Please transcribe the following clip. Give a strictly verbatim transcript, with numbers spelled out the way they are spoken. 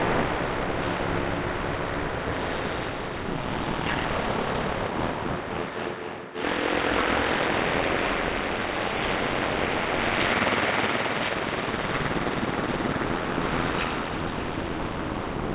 (no speech)